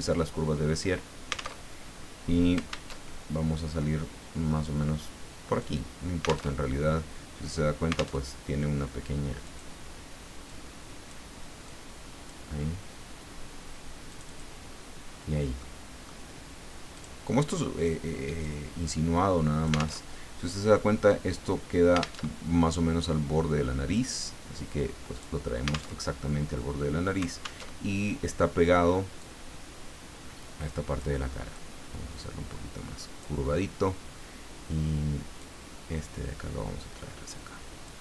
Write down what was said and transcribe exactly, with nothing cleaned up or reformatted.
utilizar las curvas de Bézier y vamos a salir más o menos por aquí, no importa en realidad. Si se da cuenta, pues tiene una pequeña ahí y ahí. Como esto es eh, eh, insinuado nada más, si usted se da cuenta, esto queda más o menos al borde de la nariz, así que pues lo traemos exactamente al borde de la nariz y está pegado a esta parte de la cara. Vamos a hacerlo un poquito más curvadito y este de acá lo vamos a traer hacia acá.